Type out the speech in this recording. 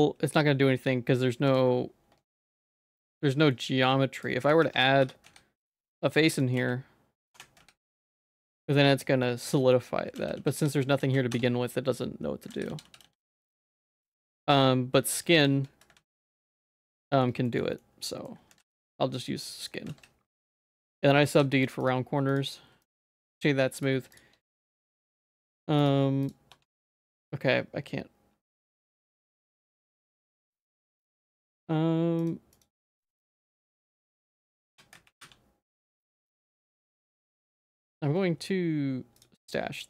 it's not going to do anything because there's no geometry. If I were to add a face in here, then it's going to solidify that. But since there's nothing here to begin with, it doesn't know what to do. But skin can do it, so I'll just use skin. And then I subdued for round corners. Shade that smooth. Okay, I can't. I'm going to stash